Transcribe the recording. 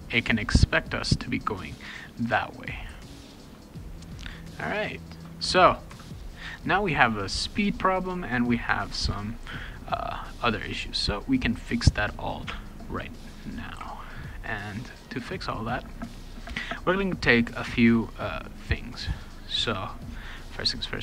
it can expect us to be going that way. Alright, so now we have a speed problem and we have some other issues, so we can fix that all right now. And to fix all that, we're going to take a few things. So first things first,